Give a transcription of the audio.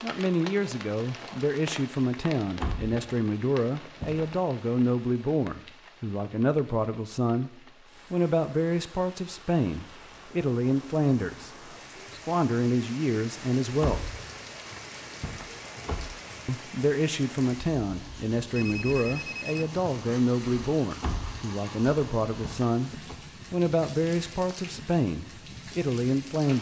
Not many years ago, there issued from a town in Estremadura a hidalgo nobly born, who, like another prodigal son, went about various parts of Spain, Italy, and Flanders, squandering his years and his wealth. There issued from a town in Estremadura a hidalgo nobly born, who, like another prodigal son, went about various parts of Spain, Italy, and Flanders,